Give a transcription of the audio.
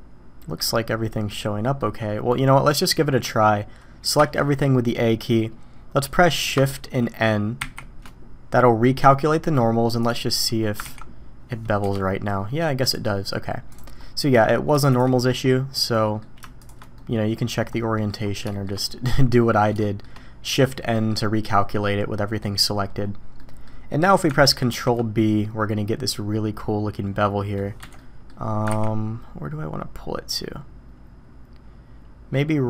Looks like everything's showing up okay. Well, you know what? Let's just give it a try. Select everything with the A key. Let's press Shift and N. That'll recalculate the normals, and let's just see if it bevels right now. Yeah, I guess it does. Okay. So yeah, it was a normals issue, so you know, you can check the orientation or just do what I did. Shift N to recalculate it with everything selected. And now if we press Control B, we're going to get this really cool looking bevel here. Where do I want to pull it to? Maybe